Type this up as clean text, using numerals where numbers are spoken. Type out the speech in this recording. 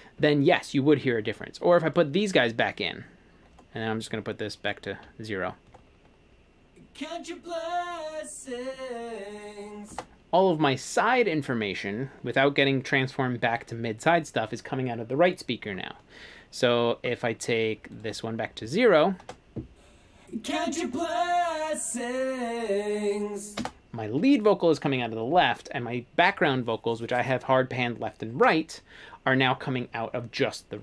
then yes, you would hear a difference. Or if I put these guys back in, and I'm just going to put this back to 0. Count your blessings. All of my side information, without getting transformed back to mid-side stuff, is coming out of the right speaker now. So if I take this one back to 0, count your blessings. My lead vocal is coming out of the left, and my background vocals, which I have hard panned left and right, are now coming out of just the